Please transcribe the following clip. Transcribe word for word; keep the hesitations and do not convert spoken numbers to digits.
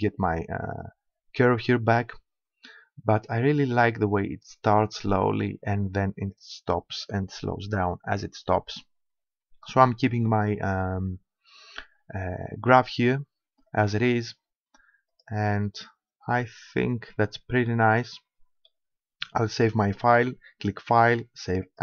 get my uh, curve here back. But I really like the way it starts slowly and then it stops and slows down as it stops. So I'm keeping my um, uh, graph here as it is, and I think that's pretty nice. I'll save my file, click File, Save